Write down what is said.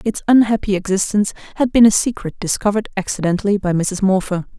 Its unhappy existence had been a secret discovered accidentally by Mrs. Morpher.